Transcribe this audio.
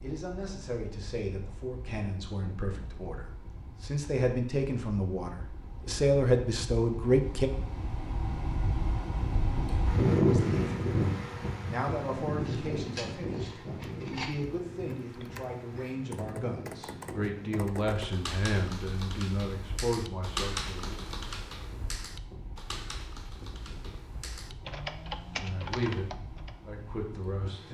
It is unnecessary to say that the 4 cannons were in perfect order. Since they had been taken from the water, the sailor had bestowed great care. Now that our fortifications are finished, it would be a good thing if we tried the range of our guns. A great deal less in hand, and do not expose myself to it. When I leave it, I quit the rest.